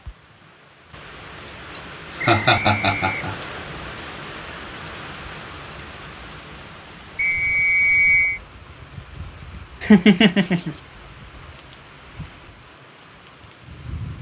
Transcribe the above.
(no speech)